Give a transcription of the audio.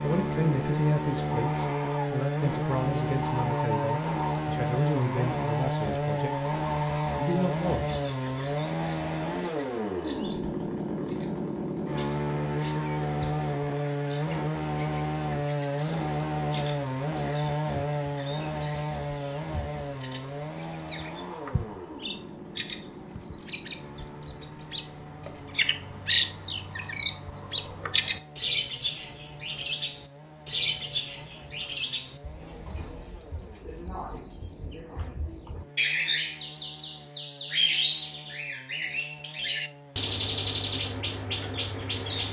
But when it came to fitting out his fleet, he left Enterprise against Maracaibo, which had originally been a Lasso's project, he did not want.